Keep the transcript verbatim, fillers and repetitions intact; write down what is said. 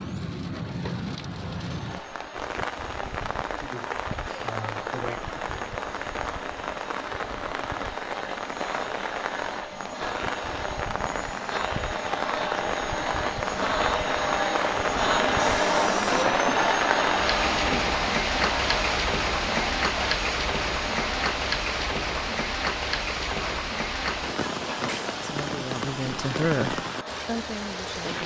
Uh, correct. Tell what you did to her. Something you shared